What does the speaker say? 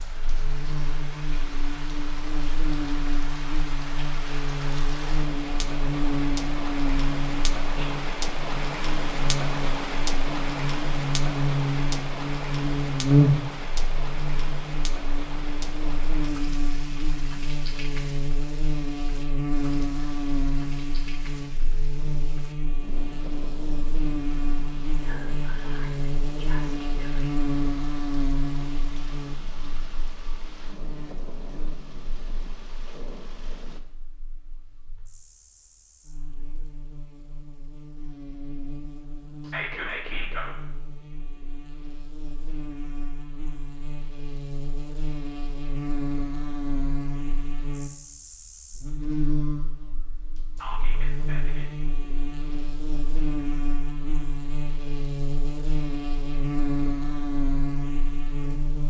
Akihiko. Army disbanded.